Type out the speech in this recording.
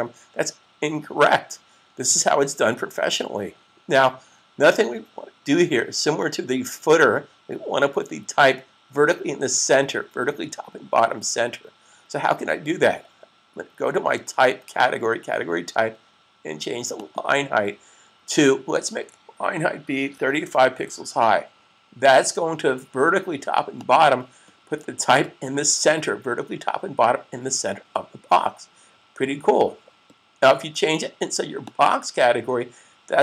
That's incorrect. This is how it's done professionally. Now, nothing we want to do here is similar to the footer. We want to put the type vertically in the center, vertically top and bottom center. So how can I do that? I'm going to go to my type category, category type, and change the line height to, let's make line height be 35 pixels high. That's going to vertically top and bottom, put the type in the center, vertically top and bottom in the center of the box. Pretty cool. Now if you change it inside your box category,